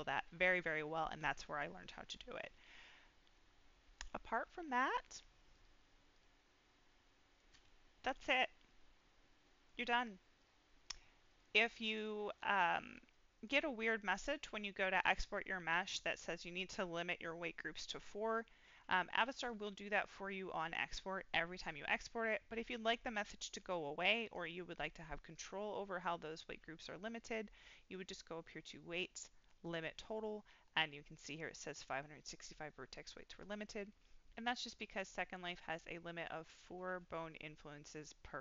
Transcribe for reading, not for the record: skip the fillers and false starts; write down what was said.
that very, very well, and that's where I learned how to do it. Apart from that, that's it. You're done. If you get a weird message when you go to export your mesh that says you need to limit your weight groups to 4, Avistar will do that for you on export every time you export it. But if you'd like the message to go away, or you would like to have control over how those weight groups are limited, you would just go up here to weights, limit total, and you can see here it says 565 vertex weights were limited. And that's just because Second Life has a limit of 4 bone influences per